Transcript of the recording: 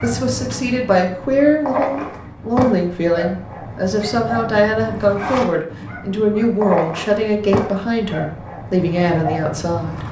This was succeeded by a queer little lordling feeling, as if somehow Diana had gone forward into a new world, shutting a gate behind her, leaving Anne on the outside.